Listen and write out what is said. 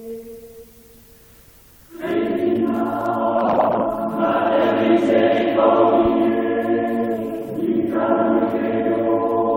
(no speech)